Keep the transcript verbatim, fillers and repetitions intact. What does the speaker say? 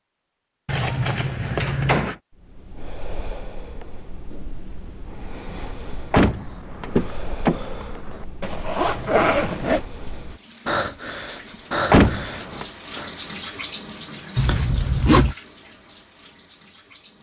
(no speech)